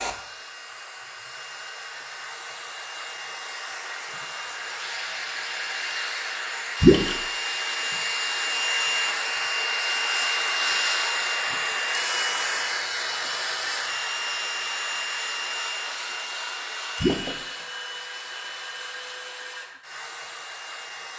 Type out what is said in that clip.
(no speech)